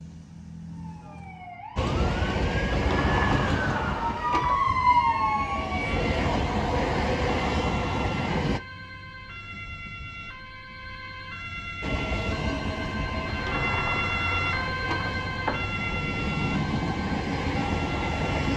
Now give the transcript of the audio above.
(no speech)